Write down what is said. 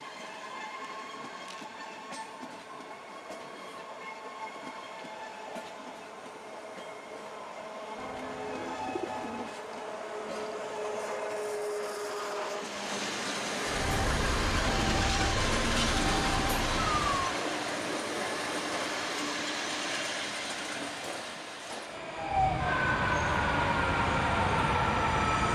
(no speech)